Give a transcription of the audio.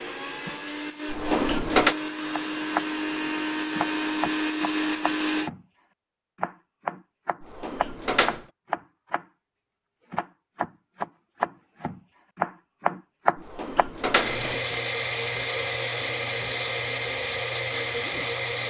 (no speech)